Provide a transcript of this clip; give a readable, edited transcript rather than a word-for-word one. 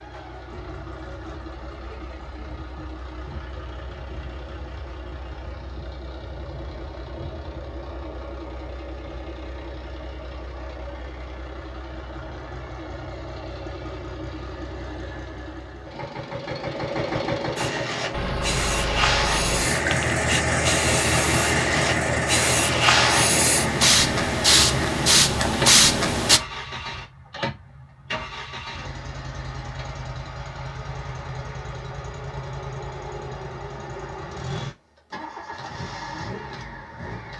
(no speech)